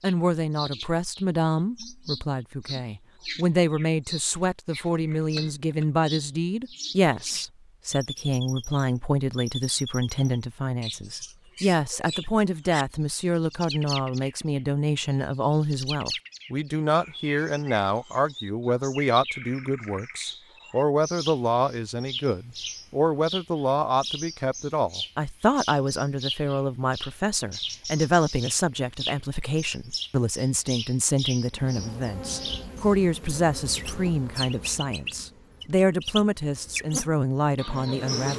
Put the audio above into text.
"And were they not oppressed, madame," replied Fouquet, "when they were made to sweat the 40 millions given by this deed?" "Yes," said the king, replying pointedly to the superintendent of finances. "Yes, at the point of death, Monsieur le Cardinal makes me a donation of all his wealth." We do not here and now argue whether we ought to do good works, or whether the law is any good, or whether the law ought to be kept at all. I thought I was under the ferule of my professor, and developing a subject of amplification, marvelous instinct in scenting the turn of events. Courtiers possess a supreme kind of science. They are diplomatists in throwing light upon the unraveling